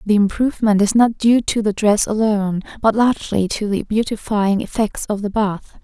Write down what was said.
The improvement is not due to the dress alone, but largely to the beautifying effects of the bath.